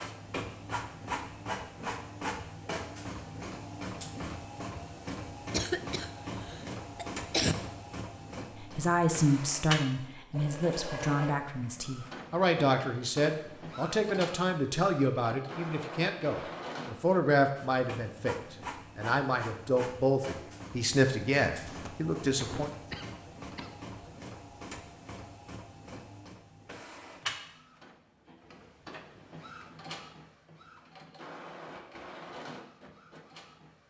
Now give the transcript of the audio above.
His eyes seemed starting, and his lips were drawn back from his teeth. "All right, Doctor," he said. "I'll take enough time to tell you about it, even if you can't go. The photograph might have been faked, and I might have doped both of you." He sniffed again. He looked disappointed.